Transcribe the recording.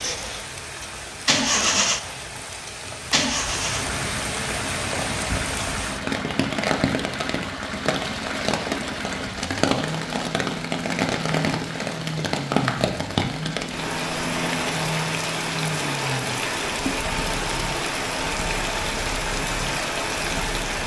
(no speech)